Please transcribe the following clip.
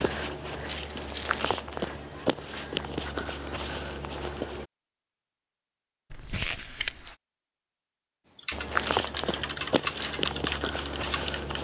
(no speech)